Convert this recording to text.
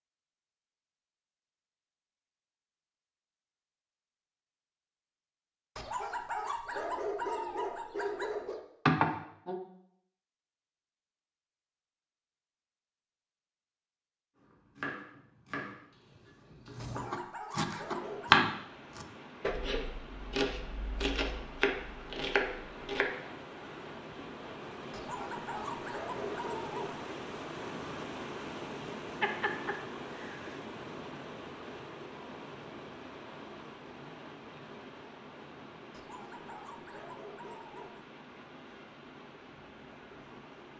(no speech)